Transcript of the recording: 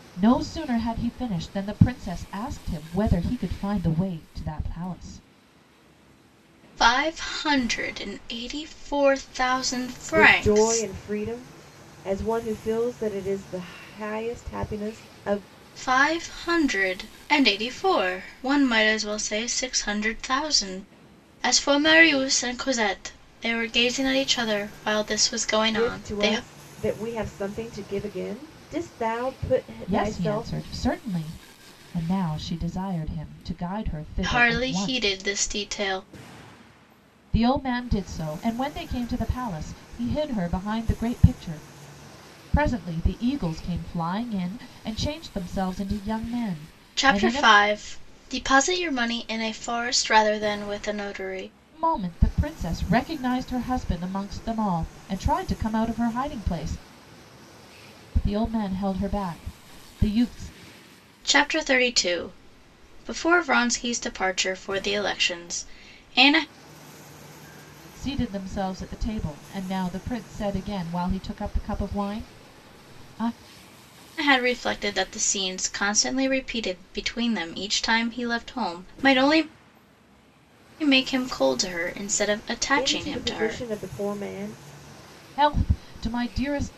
No sooner had he finished than the Princess asked him whether he could find the way to that palace. 584,000 francs. With joy and freedom, as one who feels that it is the highest happiness of 584. One might as well say 600,000. As for Marius and Cosette, they were gazing at each other while this was going on. That we have something to give again? Didst thou put yes, thyself? He answered, certainly. And now she desired him to guide her thither. Hardly heeded this detail. The old man did so, and when they came to the palace, he hid her behind the great picture. Presently the eagles came flying in and changed themselves into young men. Chapter 5. Deposit your money in a forest rather than with a notary. In a moment the princess recognized her husband amongst them all, and tried to come out of her hiding place. But the old man held her back. The youths. Chapter 32. Before Vronsky's departure for the elections, Anna seated themselves at the table, and now the prince said again while he took up the cup of wine, I had reflected that the scenes constantly repeated between them each time he left home might only make him cold to her instead of attaching him to her. Of the poor man. Health to my dearest